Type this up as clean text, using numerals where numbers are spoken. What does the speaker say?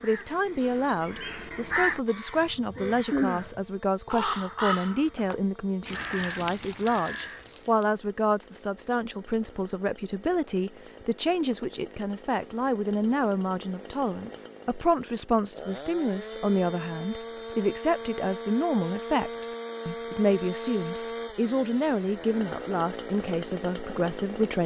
But if time be allowed, the scope of the discretion of the leisure class as regards question of form and detail in the community scheme of life is large, while as regards the substantial principles of reputability, the changes which it can effect lie within a narrow margin of tolerance. A prompt response to the stimulus, on the other hand, is accepted as the normal effect. It may be assumed, is ordinarily given up last in case of a progressive retracement.